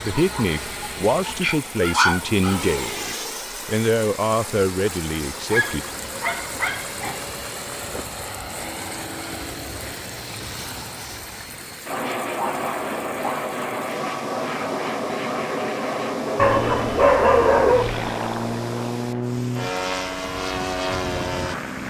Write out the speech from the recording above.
The picnic was to take place in 10 days, and though Arthur readily accepted,